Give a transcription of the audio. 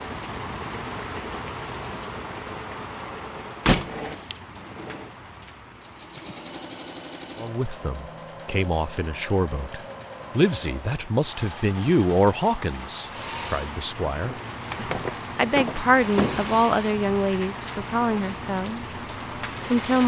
Along with them came off in a shoreboat. "Livesey, that must have been you or Hawkins," cried the squire. I beg pardon of all other young ladies for calling her so, until